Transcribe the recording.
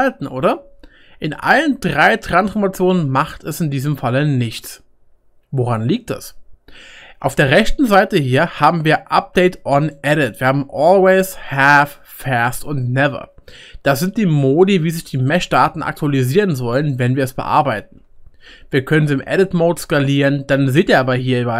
oder? In allen 3 Transformationen macht es in diesem Falle nichts. Woran liegt das? Auf der rechten Seite hier haben wir Update on Edit. Wir haben Always, Have, Fast und Never. Das sind die Modi, wie sich die Mesh-Daten aktualisieren sollen, wenn wir es bearbeiten. Wir können sie im Edit-Mode skalieren, dann seht ihr aber hier